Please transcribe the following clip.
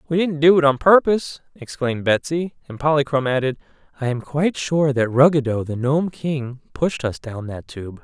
"We didn't do it on purpose," exclaimed Betsy, and Polychrome added, "I am quite sure that Ruggedo, the Gnome King, pushed us down that tube."